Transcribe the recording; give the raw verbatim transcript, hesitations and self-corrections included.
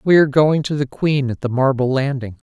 We are going to the Queen at the Marble Landing.